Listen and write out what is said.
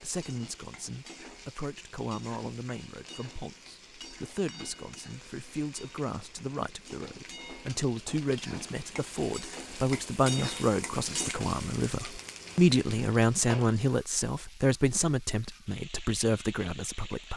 The 2nd Wisconsin approached Coamo along the main road from Ponce, the 3rd Wisconsin through fields of grass to the right of the road, until the 2 regiments met at the ford by which the Banos Road crosses the Coamo River. Immediately around San Juan Hill itself, there has been some attempt made to preserve the ground as a public park.